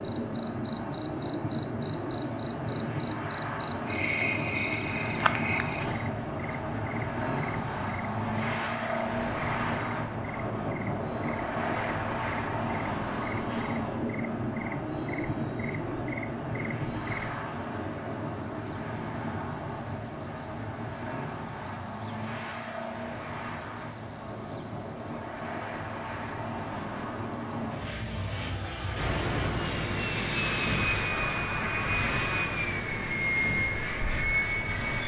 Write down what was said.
(no speech)